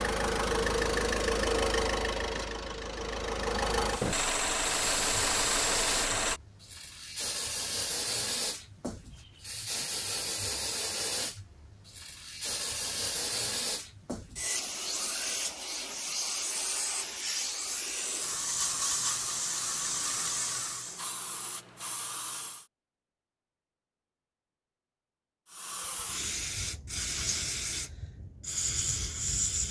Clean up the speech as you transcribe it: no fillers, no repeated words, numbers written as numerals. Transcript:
(no speech)